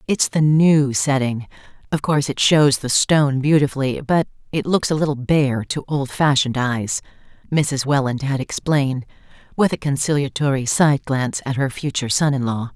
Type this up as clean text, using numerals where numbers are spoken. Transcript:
It's the new setting. Of course, it shows the stone beautifully, but it looks a little bare to old-fashioned eyes, Mrs. Welland had explained, with a conciliatory side glance at her future son-in-law.